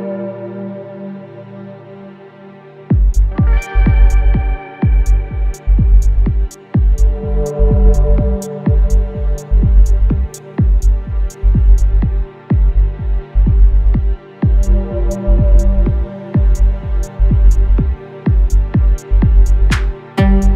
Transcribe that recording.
(no speech)